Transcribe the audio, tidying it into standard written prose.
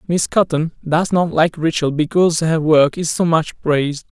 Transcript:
Miss Cotton does not like Rachel because her work is so much praised.